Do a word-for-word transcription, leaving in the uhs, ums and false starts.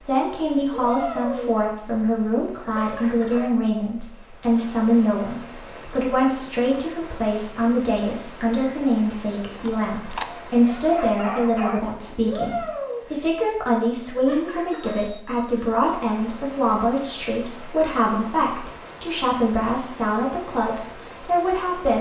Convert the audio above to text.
Then came the hall's son forth from her room clad in glittering raiment, and summoned no one, but went straight to her place on the dais under her namesake, the lamp, and stood there a little without speaking. The figure of Undy swinging from a gibbet at the broad end of Lombard Street would have an effect. To Chaffanbrass down at the clubs there would have been